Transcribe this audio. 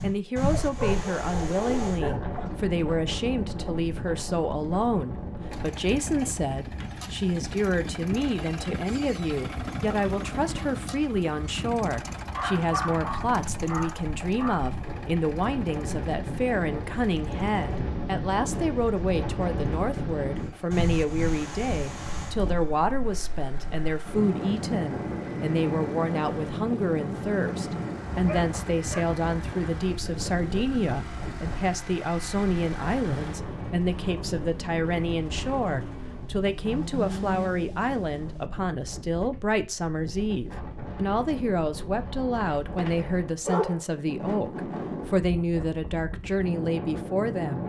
and the heroes obeyed her unwillingly, for they were ashamed to leave her so alone. But Jason said, "She is dearer to me than to any of you, yet I will trust her freely on shore. She has more plots than we can dream of, in the windings of that fair and cunning head." At last they rowed away toward the northward, for many a weary day, till their water was spent and their food eaten, and they were worn out with hunger and thirst. And thence they sailed on through the deeps of Sardinia, and past the Ausonian islands, and the capes of the Tyrrhenian shore, till they came to a flowery island upon a still, bright summer's eve. And all the heroes wept aloud when they heard the sentence of the oak, for they knew that a dark journey lay before them,